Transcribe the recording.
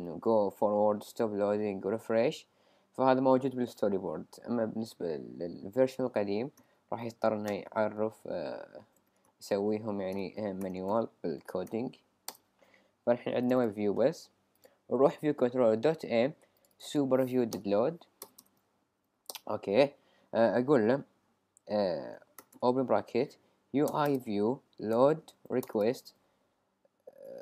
جو فورورد ستوب لودينج وريفريش، فهذا موجود بالستوري بورد. اما بالنسبة للفيرشن القديم راح يضطر انه يعرف يسويهم يعني مانيوال بالكودينج. فالحين عندنا ويب فيو بس، نروح فيو كنترول دوت ام سوبر فيو ديد لود. اوكي اقول له open bracket UI view load request